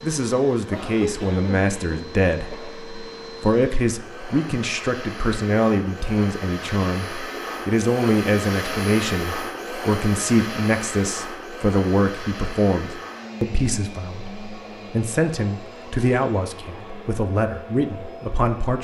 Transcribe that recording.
This is always the case when the master is dead, for if his reconstructed personality retains any charm, it is only as an explanation or conceived nexus for the work he performed. The piece is found and sent him to the outlaws' camp with a letter written upon parchment.